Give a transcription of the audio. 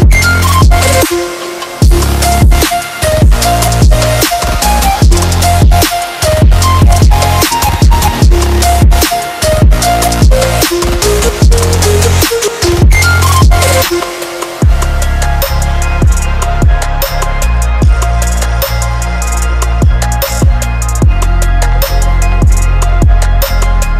(no speech)